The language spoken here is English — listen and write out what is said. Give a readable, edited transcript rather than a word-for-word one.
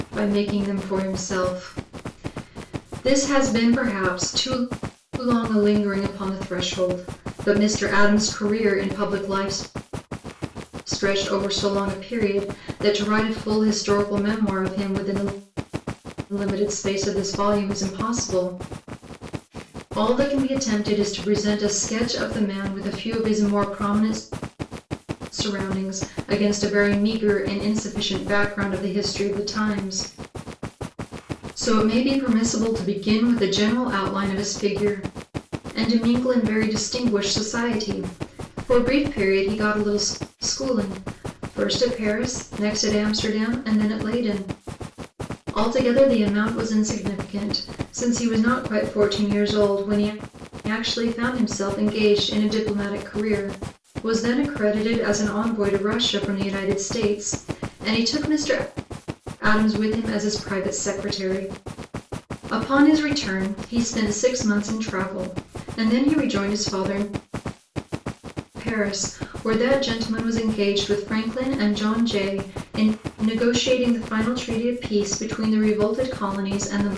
by making them for himself. This has been perhaps too long a lingering upon the threshold, but Mr. Adams' career in public life stretched over so long a period that to write a full historical memoir of him within the limited space of this volume is impossible. All that can be attempted is to present a sketch of the man with a few of his more prominent surroundings against a very meager and insufficient background of the history of the times. So it may be permissible to begin with a general outline of his figure, and to mingle in very distinguished society. For a brief period he got a little schooling, first at Paris, next at Amsterdam, and then at Leyden. Altogether the amount was insignificant, since he was not quite 14 years old when he actually found himself engaged in a diplomatic career, was then accredited as an envoy to Russia from the United States, and he took Mr. Adams with him as his private secretary. Upon his return, he spent 6 months in travel, and then he rejoined his father in Paris, where that gentleman was engaged with Franklin and John Jay in negotiating the final treaty of peace between the revolted colonies and the